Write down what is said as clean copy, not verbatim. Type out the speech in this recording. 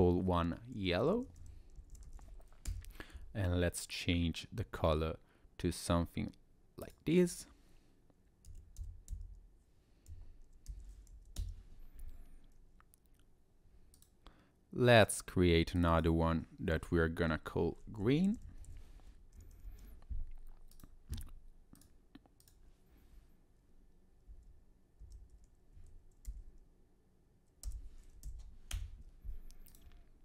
one yellow, and let's change the color to something like this. Let's create another one that we're gonna call green.